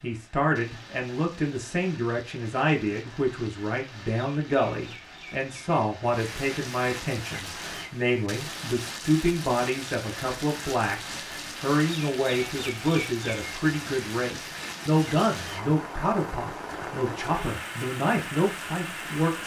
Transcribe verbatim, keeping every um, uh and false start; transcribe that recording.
He started and looked in the same direction as I did, which was right down the gully, and saw what had taken my attention, namely, the stooping bodies of a couple of blacks hurrying away through the bushes at a pretty good rate. No gun, no powder pot, no chopper, no knife, no fight work